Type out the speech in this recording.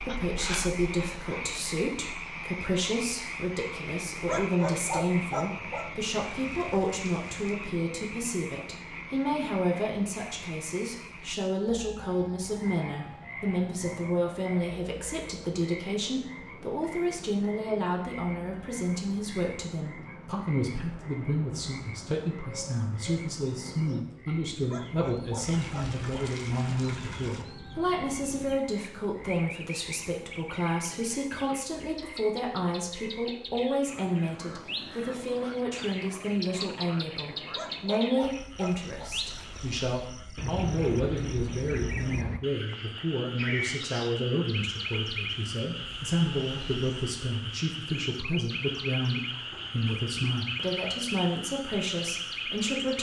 The pictures will be difficult to suit, capricious, ridiculous, or even disdainful. The shopkeeper ought not to appear to perceive it. He may, however, in such cases, show a little coldness of manner. The members of the royal family have accepted the dedication. The author is generally allowed the honour of presenting his work to them. Coffin was packed to the brim with surface, tightly pressed down. The surface lay smooth, understood, level, as some hand had levelled it long years before. Politeness is a very difficult thing for this respectable class, who see constantly before their eyes people always animated with a feeling which renders them little amiable, namely interest. We shall all know whether he is buried in that grave before another 6 hours are over, Mr. Porterfield, she said. The sound of the laughter broke the spell. The chief official present looked round him with a smile. That his moments are precious and should return